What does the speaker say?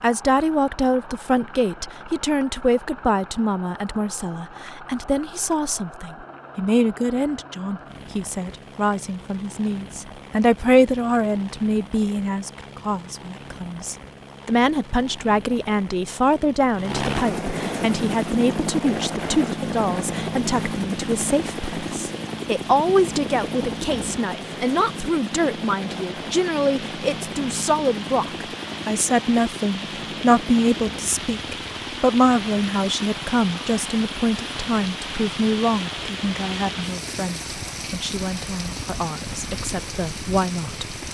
As Daddy walked out of the front gate, he turned to wave goodbye to Mama and Marcella, and then he saw something. "You made a good end, John," he said, rising from his knees, "and I pray that our end may be in as good cause when it comes." The man had punched Raggedy Andy farther down into the pipe, and he had been able to reach the 2 little dolls and tuck them into his safe place. They always dig out with a case knife, and not through dirt, mind you. Generally, it's through solid rock. I said nothing, not being able to speak, but marveling how she had come just in the point of time to prove me wrong, thinking I had no friend. And she went on her arms, except the "why not?"